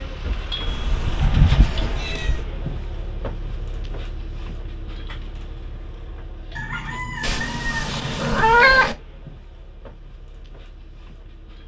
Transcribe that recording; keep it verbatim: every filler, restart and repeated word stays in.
(no speech)